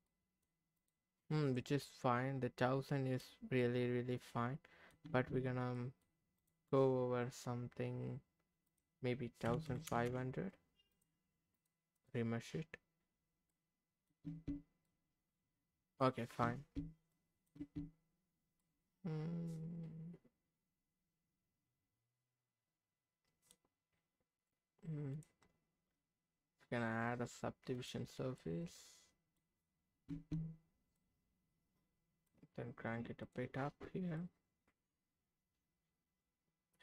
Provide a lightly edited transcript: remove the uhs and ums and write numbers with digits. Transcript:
which is fine. The 1000 is really fine, but we're gonna go over something, maybe 1500. Remesh it. Okay, fine. Gonna add a subdivision surface, then crank it a bit up here.